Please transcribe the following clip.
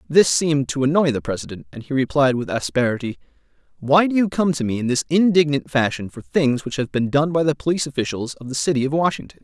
This seemed to annoy the president, and he replied with asperity, "Why do you come to me in this indignant fashion for things which have been done by the police officials of the city of Washington?"